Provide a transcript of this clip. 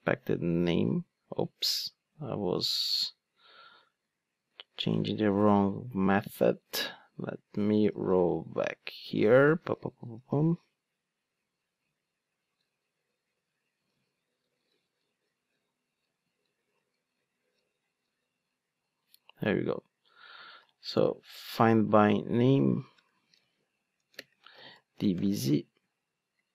expected name. Oops, I was changing the wrong method. Let me roll back here. There we go. So find by name, DBZ,